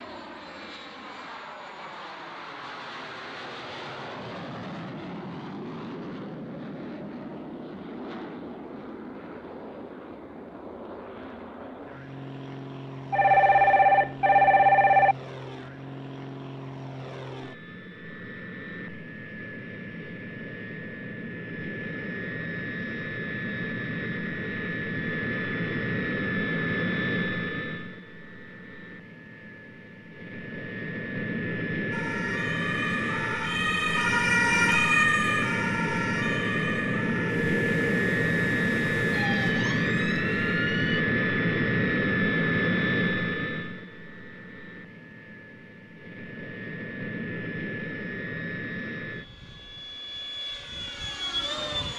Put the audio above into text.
(no speech)